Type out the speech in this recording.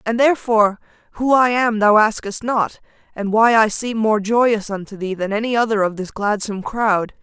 And therefore, who I am thou askest not, and why I seem more joyous unto thee than any other of this gladsome crowd.